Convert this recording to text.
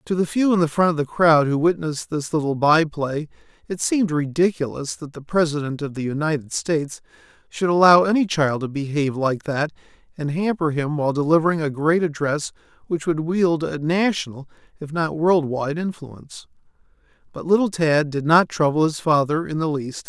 To the few in the front of the crowd who witnessed this little byplay, it seemed ridiculous that the President of the United States should allow any child to behave like that and hamper him while delivering a great address which would wield a national, if not worldwide, influence. But little Tad did not trouble his father in the least.